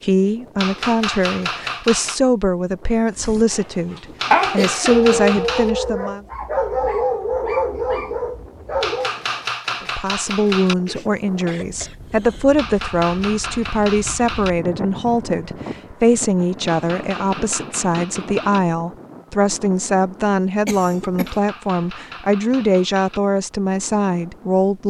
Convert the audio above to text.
He, on the contrary, was sober with apparent solicitude, and as soon as I had finished the possible wounds or injuries. At the foot of the throne, these two parties separated and halted, facing each other at opposite sides of the aisle. Thrusting Sabthan headlong from the platform, I drew Dejah Thoris to my side, rolled